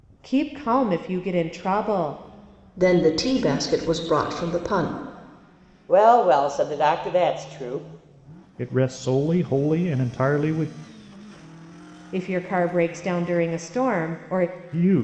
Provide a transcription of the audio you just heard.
Keep calm if you get in trouble. Then the tea basket was brought from the pun. Well, well, said the doctor, that's true. It rests solely, wholly, and entirely with... If your car breaks down during a storm, or... You